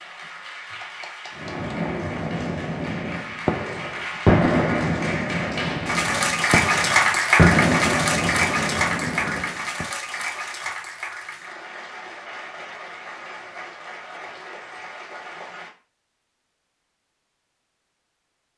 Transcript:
(no speech)